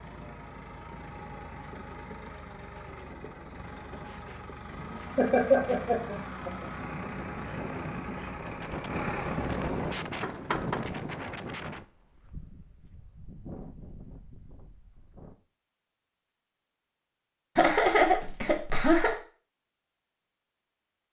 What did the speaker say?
(no speech)